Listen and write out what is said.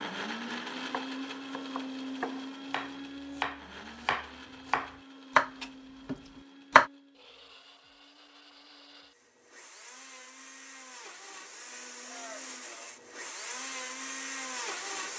(no speech)